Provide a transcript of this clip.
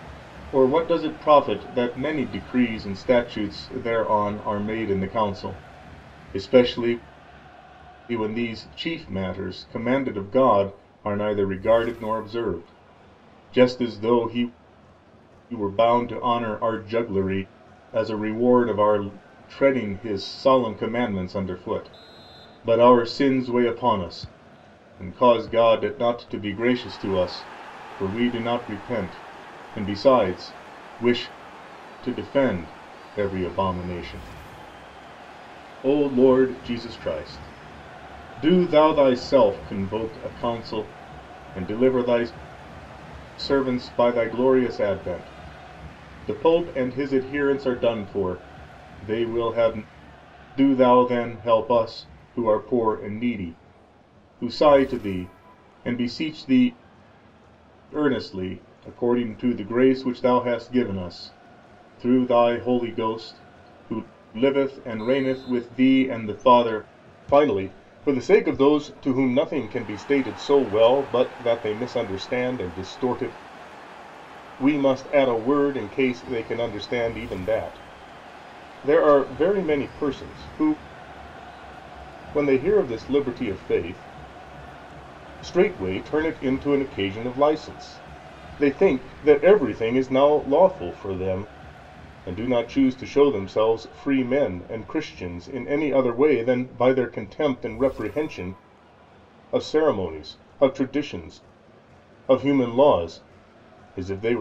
For what does it profit that many decrees and statutes thereon are made in the council, especially when these chief matters commanded of God are neither regarded nor observed? Just as though He were bound to honor our jugglery as a reward of our treading His solemn commandments under foot. But our sins weigh upon us, and cause God not to be gracious to us, for we do not repent, and besides wish to defend every abomination. O Lord Jesus Christ, do Thou Thyself convoke a council, and deliver Thy servants by Thy glorious advent. The Pope and his adherents are done for. They will have. Do Thou then help us, who are poor and needy, who sigh to Thee, and beseech Thee earnestly, according to the grace which Thou hast given us, through Thy Holy Ghost, who liveth and reigneth with Thee and the Father. Finally, for the sake of those to whom nothing can be stated so well but that they misunderstand and distort it, we must add a word in case they can understand even that. There are very many persons who, when they hear of this liberty of faith, straightway turn it into an occasion of license. They think that everything is now lawful for them, and do not choose to show themselves free men and Christians in any other way than by their contempt and reprehension of ceremonies, of traditions, of human laws, as if they